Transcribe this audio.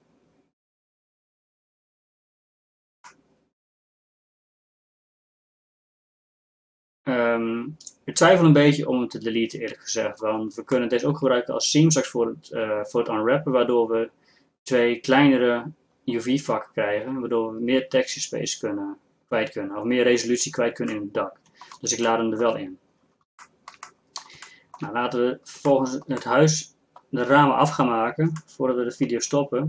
Ik twijfel een beetje om het te deleten, eerlijk gezegd, want we kunnen deze ook gebruiken als seam straks voor het unwrappen, waardoor we 2 kleinere UV-vakken krijgen, waardoor we meer texture space kwijt kunnen, of meer resolutie kwijt kunnen in het dak. Dus ik laat hem er wel in. Nou, laten we vervolgens het huis de ramen af gaan maken voordat we de video stoppen.